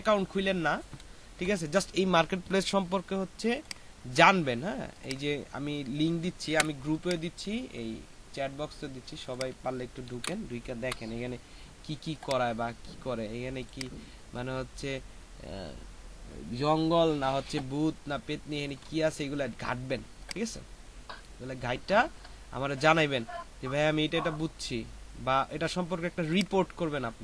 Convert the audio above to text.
Account খুলেন না, ঠিক আছে? জাস্ট এই মার্কেট প্লেস সম্পর্কে হচ্ছে জানবেন। হ্যাঁ, এই যে আমি লিঙ্ক দিচ্ছি, আমি গ্রুপে দিচ্ছি, এই চ্যাট বক্সে দিচ্ছি, সবাই পারলে একটু ঢুকে দেখেন এখানে কি কি করায় বা কি করে, এখানে কি মানে হচ্ছে জঙ্গল না হচ্ছে ভূত না পেতনি, এখানে কি আছে এগুলা ঘাটবেন, ঠিক আছে? এগুলা গাইডটা আমার জানাইবেন যে ভাই আমি এটা বুঝছি, বা এটা সম্পর্কে একটা রিপোর্ট করবেন আপনি।